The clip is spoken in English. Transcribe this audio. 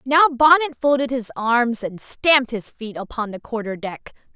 Now Bonnet folded his arms and stamped his feet upon the quarter-deck.